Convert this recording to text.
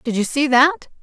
Did you see that?